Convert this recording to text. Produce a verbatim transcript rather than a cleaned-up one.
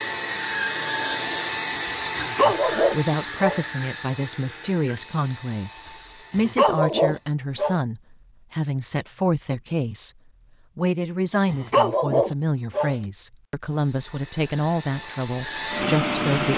Without prefacing it by this mysterious conclave, Missus Archer and her son, having set forth their case, waited resignedly for the familiar phrase. Columbus would have taken all that trouble just to go to the